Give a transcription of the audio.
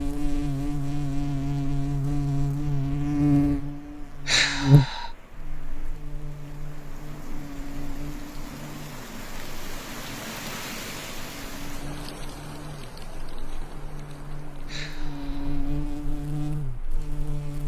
(no speech)